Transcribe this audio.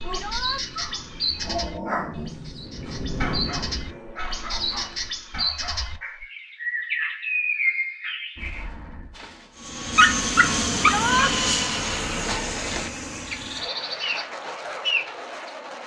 (no speech)